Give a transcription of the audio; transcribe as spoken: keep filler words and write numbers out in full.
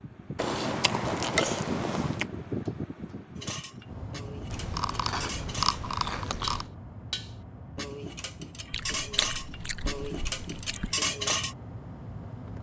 (no speech)